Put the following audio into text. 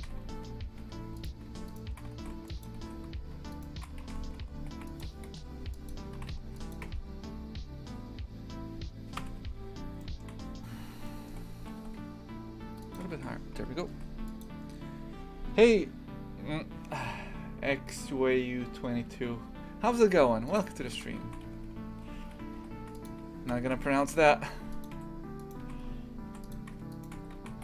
A little bit higher. There we go. Hey, XYU22. How's it going? Welcome to the stream. Not gonna pronounce that.